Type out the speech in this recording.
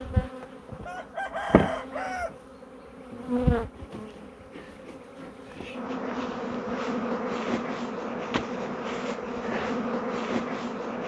(no speech)